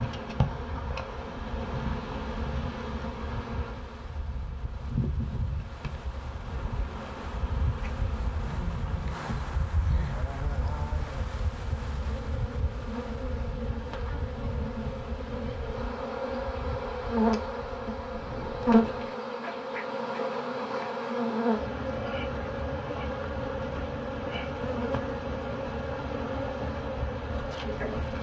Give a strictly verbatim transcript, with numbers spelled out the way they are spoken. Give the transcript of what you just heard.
(no speech)